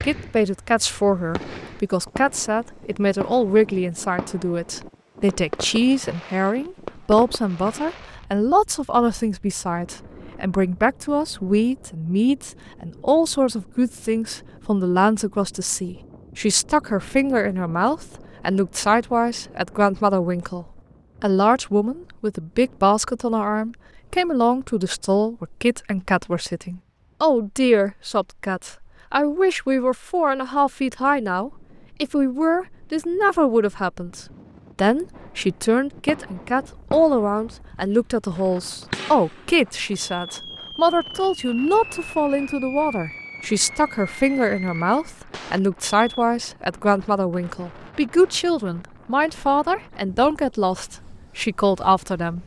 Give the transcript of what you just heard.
Kit painted cats for her, because Kat said it made them all wriggly inside to do it. They take cheese and herring, bulbs and butter, and lots of other things beside, and bring back to us wheat and meat and all sorts of good things from the lands across the sea. She stuck her finger in her mouth and looked sidewise at Grandmother Winkle. A large woman with a big basket on her arm came along to the stall where Kit and Kat were sitting. "Oh dear," sobbed Kat. "I wish we were 4.5 feet high now. If we were, this never would have happened." Then she turned Kit and Kat all around and looked at the holes. "Oh, Kit," she said, "Mother told you not to fall into the water." She stuck her finger in her mouth and looked sidewise at Grandmother Winkle. "Be good children, mind Father and don't get lost," she called after them.